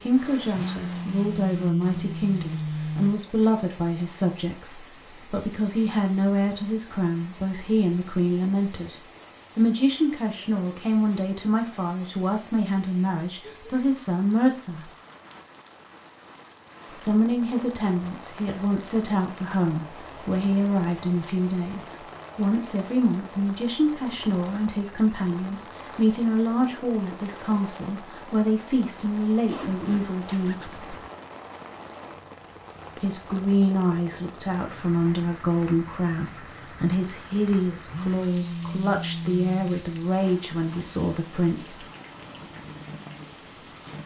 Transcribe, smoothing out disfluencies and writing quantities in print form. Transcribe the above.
King Kojata ruled over a mighty kingdom and was beloved by his subjects, but because he had no heir to his crown, both he and the queen lamented. The magician Kaishnoor came one day to my father to ask my hand in marriage for his son Mirza. Summoning his attendants, he at once set out for home, where he arrived in a few days. Once every month, the magician Kaishnoor and his companions meet in a large hall at this castle, where they feast and relate their evil deeds. His green eyes looked out from under a golden crown, and his hideous claws clutched the air with rage when he saw the prince.